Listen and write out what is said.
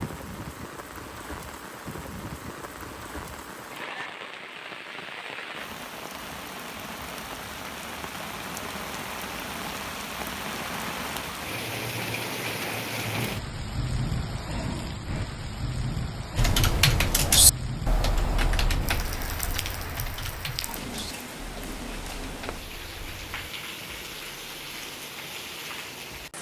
(no speech)